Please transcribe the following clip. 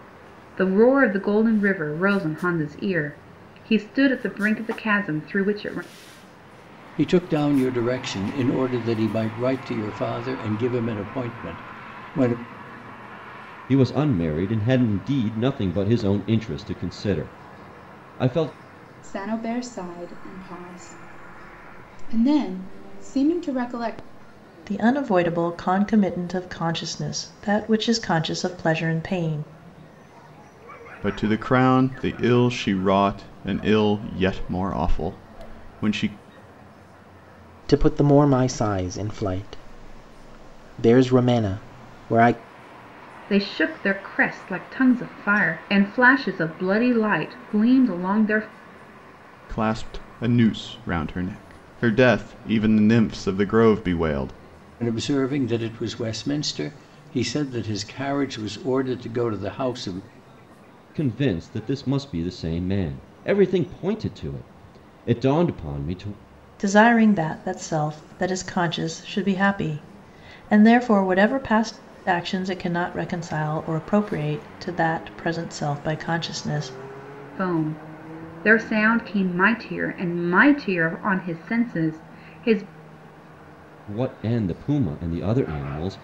The roar of the golden river rose on Hans's ear. He stood at the brink of the chasm through which it ran. He took down your direction in order that he might write to your father and give him an appointment. When he was unmarried and had indeed nothing but his own interest to consider. I felt St. sighed and paused. And then, seeming to recollect the unavoidable concomitant of consciousness, that which is conscious of pleasure and pain. But to the crown the ill she wrought, an ill yet more awful, when she to put the more my sighs in flight. There's Ravenna, where I They shook their crests like tongues of fire, and flashes of bloody light gleamed along their clasped a noose round her neck. Her death even the nymphs of the grove bewailed. And observing that it was Westminster, he said that his carriage was ordered to go to the house of convinced that this must be the same man. Everything pointed to it. It dawned upon me to desiring that self that is conscious should be happy, and therefore whatever past actions it cannot reconcile or appropriate to that present self by consciousness. Foam. Their sound came mightier and mightier on his senses. What and the puma and the other animals